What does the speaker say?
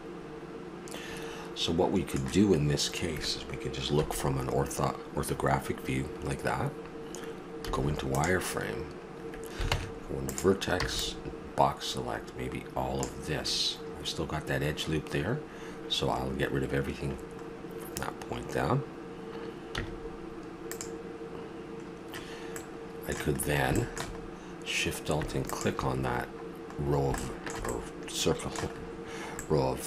So what we could do in this case is we could just look from an orthographic view like that, go into wireframe, go into vertex, box select, maybe all of this. I've still got that edge loop there, so I'll get rid of everything from that point down. I could then Shift Alt and click on that row of